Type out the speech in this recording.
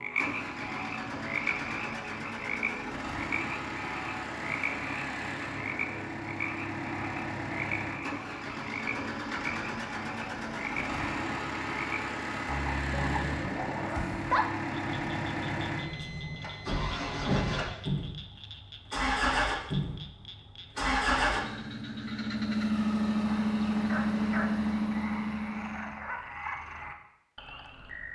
(no speech)